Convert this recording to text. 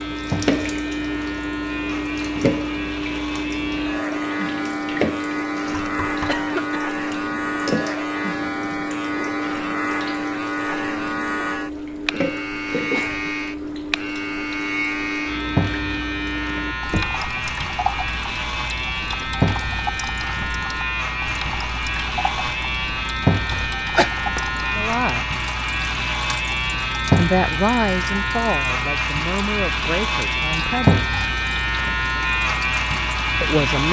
And that rise and fall like the murmur of breakers on pebbles. It was a